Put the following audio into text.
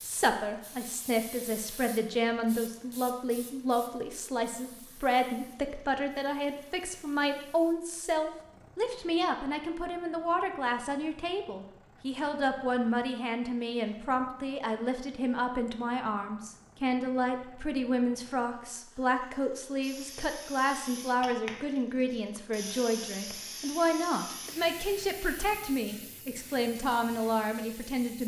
Supper, I sniffed as I spread the jam on those lovely, lovely slices of bread and thick butter that I had fixed for my own self. Lift me up and I can put him in the water glass on your table. He held up one muddy hand to me, and promptly I lifted him up into my arms. Candlelight, pretty women's frocks, black coat sleeves, cut glass, and flowers are good ingredients for a joy drink. And why not? My kinship protect me! Exclaimed Tom in alarm, and he pretended to